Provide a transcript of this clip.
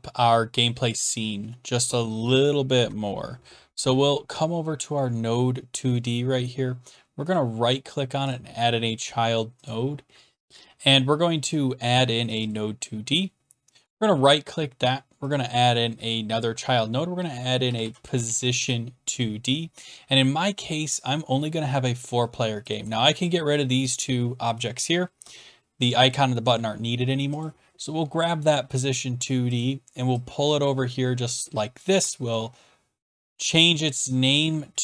our gameplay scene just a little bit more. So we'll come over to our node 2D right here. We're going to right click on it and add in a child node. And we're going to add in a node 2D. We're going to right click that. We're going to add in another child node. We're going to add in a position 2D. And in my case, I'm only going to have a 4-player game. Now I can get rid of these 2 objects here. The icon and the button aren't needed anymore. So we'll grab that position 2D and we'll pull it over here just like this. We'll change its name